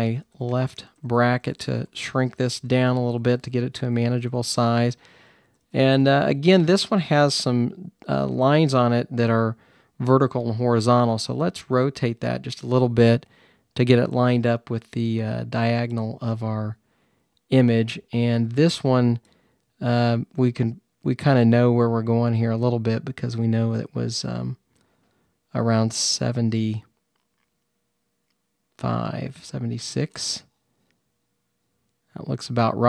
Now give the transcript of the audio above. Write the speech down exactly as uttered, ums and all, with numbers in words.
my left bracket to shrink this down a little bit to get it to a manageable size. And uh, again, this one has some uh, lines on it that are vertical and horizontal, so let's rotate that just a little bit to get it lined up with the uh, diagonal of our image. And this one, uh, we can we kind of know where we're going here a little bit because we know it was um, around seventy-five, seventy-six. That looks about right.